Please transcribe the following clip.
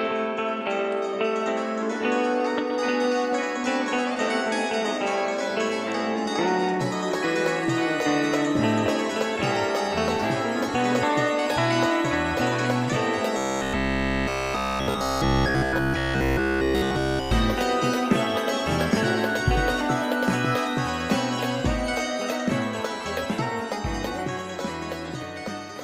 (no speech)